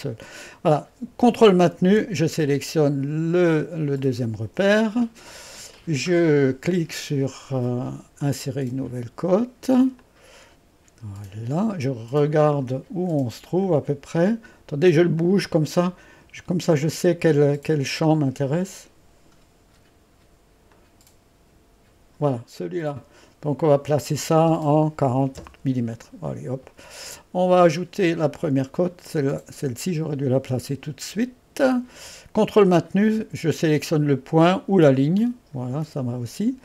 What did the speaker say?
Voilà, contrôle maintenu, je sélectionne le deuxième repère, je clique sur insérer une nouvelle cote, voilà, je regarde où on se trouve à peu près, attendez, je le bouge comme ça je sais quel champ m'intéresse. Voilà, celui-là. Donc on va placer ça en 40 mm. Allez, hop. On va ajouter la première cote. Celle-ci, j'aurais dû la placer tout de suite. Contrôle maintenu, je sélectionne le point ou la ligne. Voilà, ça va aussi.